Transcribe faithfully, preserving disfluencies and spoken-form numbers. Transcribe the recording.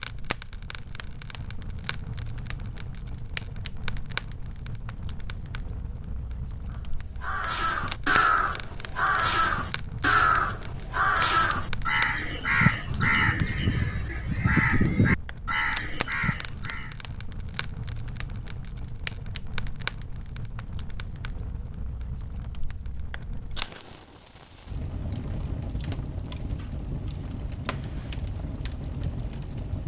(no speech)